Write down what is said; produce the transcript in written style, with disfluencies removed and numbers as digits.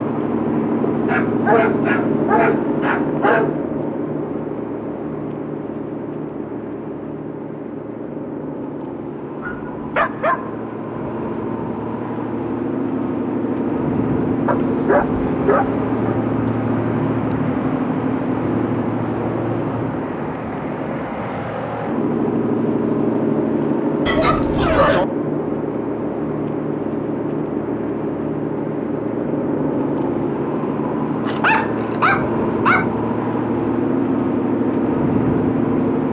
(no speech)